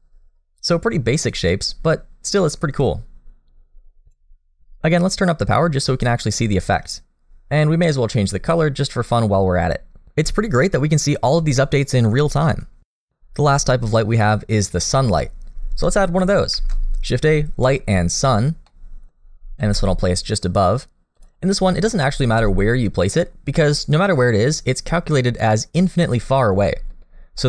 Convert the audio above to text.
So pretty basic shapes, but still it's pretty cool. Again, let's turn up the power just so we can actually see the effect. And we may as well change the color just for fun while we're at it. It's pretty great that we can see all of these updates in real time. The last type of light we have is the sunlight. So let's add one of those. Shift A, light and sun. And this one I'll place just above. And this one, it doesn't actually matter where you place it, because no matter where it is, it's calculated as infinitely far away. So